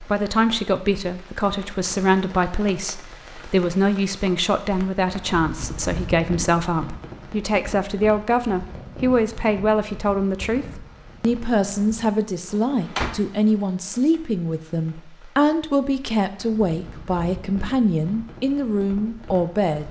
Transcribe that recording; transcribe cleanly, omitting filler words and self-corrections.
By the time she got better, the cottage was surrounded by police. There was no use being shot down without a chance, so he gave himself up. You takes after the old governor. He always paid well if you told him the truth. Many persons have a dislike to anyone sleeping with them and will be kept awake by a companion in the room or bed.